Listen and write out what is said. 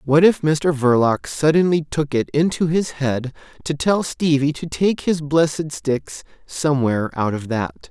What if Mr. Verloc suddenly took it into his head to tell Stevie to take his blessed sticks somewhere out of that?